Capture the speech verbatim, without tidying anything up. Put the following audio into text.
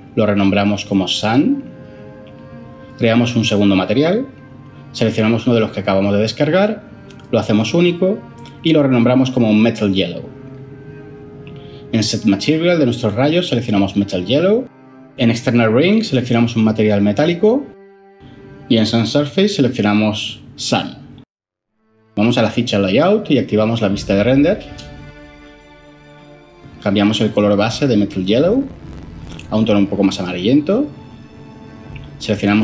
lo renombramos como Sun, creamos un segundo material, seleccionamos uno de los que acabamos de descargar, lo hacemos único y lo renombramos como Metal Yellow. En Set Material de nuestros rayos seleccionamos Metal Yellow, en External Ring seleccionamos un material metálico y en Sun Surface seleccionamos Sun. Vamos a la ficha Layout y activamos la vista de render. Cambiamos el color base de Metal Yellow a un tono un poco más amarillento. Seleccionamos